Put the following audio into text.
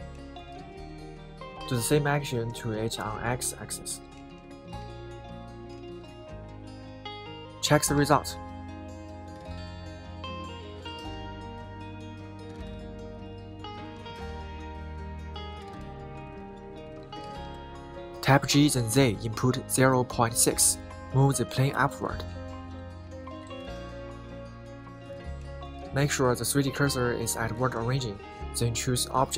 Do the same action to H on x-axis. Check the result. Type G and Z input 0.6. Move the plane upward. Make sure the 3D cursor is at word origin, then choose Object